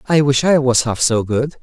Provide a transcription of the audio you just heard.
I wish I was half so good.